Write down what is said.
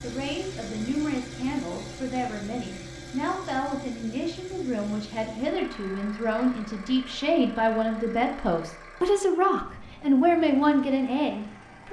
The rays of the numerous candles, for there were many, now fell within a niche of the room which had hitherto been thrown into deep shade by one of the bedposts. What is a rock, and where may one get an egg?